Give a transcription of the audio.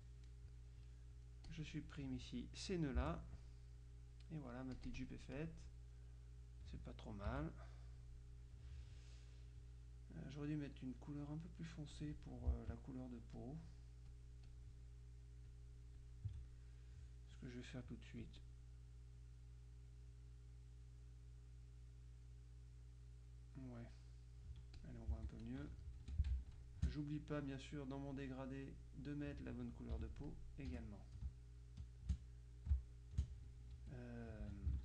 Je supprime ici ces nœuds-là. Et voilà, ma petite jupe est faite. C'est pas trop mal. J'aurais dû mettre une couleur un peu plus foncée pour la couleur de peau. Ce que je vais faire tout de suite. Ouais. Allez, on voit un peu mieux. J'oublie pas, bien sûr, dans mon dégradé, de mettre la bonne couleur de peau également.